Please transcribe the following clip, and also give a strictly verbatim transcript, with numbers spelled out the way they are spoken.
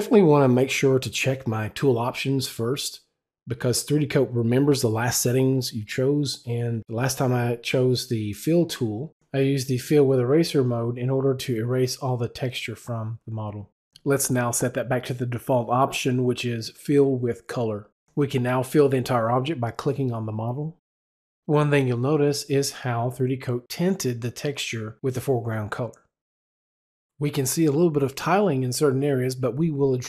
definitely want to make sure to check my tool options first, because three D Coat remembers the last settings you chose. And the last time I chose the fill tool, I used the fill with eraser mode in order to erase all the texture from the model. Let's now set that back to the default option, which is fill with color. We can now fill the entire object by clicking on the model. One thing you'll notice is how three D Coat tinted the texture with the foreground color. We can see a little bit of tiling in certain areas, but we will address